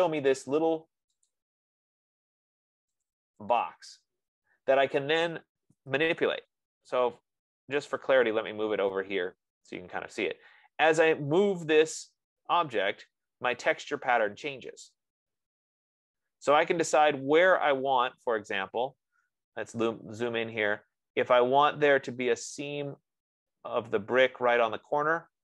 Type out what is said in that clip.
me this little box that I can then manipulate. So just for clarity, let me move it over here so you can kind of see it. As I move this object, my texture pattern changes. So I can decide where I want, for example, let's zoom in here. If I want there to be a seam of the brick right on the corner,